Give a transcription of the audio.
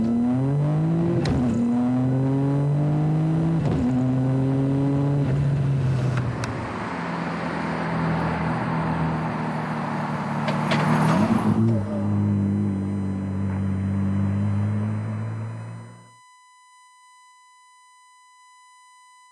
(no speech)